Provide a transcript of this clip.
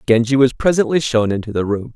Genji was presently shown into the room.